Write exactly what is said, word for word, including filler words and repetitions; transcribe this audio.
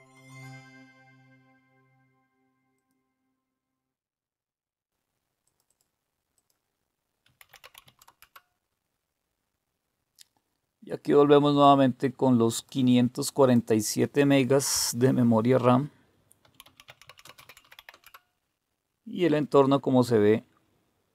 Y aquí volvemos nuevamente con los quinientos cuarenta y siete megas de memoria RAM. Y el entorno, como se ve,